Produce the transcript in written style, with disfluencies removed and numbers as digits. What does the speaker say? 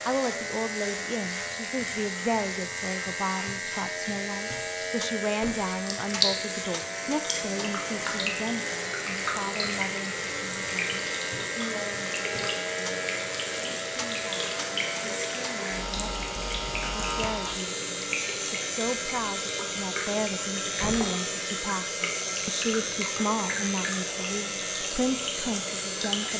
I will let the old lady in. She proved to be a very good sort of a body, thought Snow White. So she ran down and unbolted the door. Next day, when the feast was again closed, and her father, mother, and sister were gone, very beautiful, but so proud that she could not bear to think that anyone should surpass her, but she was too small and not made to read. Princess was a gentle